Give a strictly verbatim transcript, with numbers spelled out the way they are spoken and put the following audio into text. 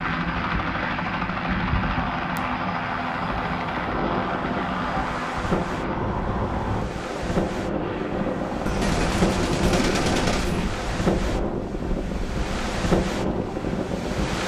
(no speech)